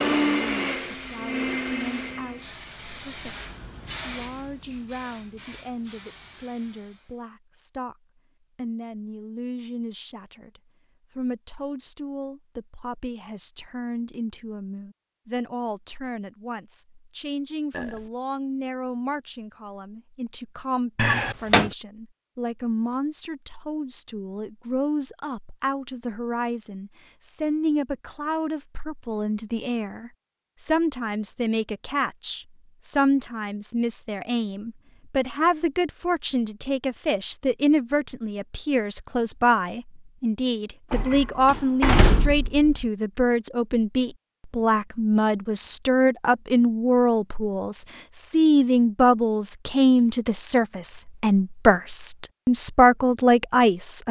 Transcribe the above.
The flower stands out perfect, large and round at the end of its slender black stalk, and then the illusion is shattered. From a toadstool the poppy has turned into a moon. Then all turn at once, changing from the long narrow marching column into compact formation. Like a monster toadstool it grows up out of the horizon, sending up a cloud of purple into the air. Sometimes they make a catch, sometimes miss their aim, but have the good fortune to take a fish that inadvertently appears close by. Indeed, the bleak often leads straight into the bird's open beak. Black mud was stirred up in whirlpools, seething bubbles came to the surface and burst, and sparkled like ice